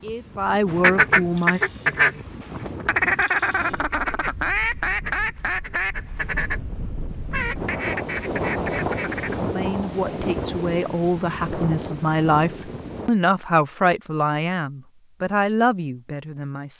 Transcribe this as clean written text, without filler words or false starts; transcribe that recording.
If I were a fool myself. What takes away all the happiness of my life? Enough how frightful I am, but I love you better than myself.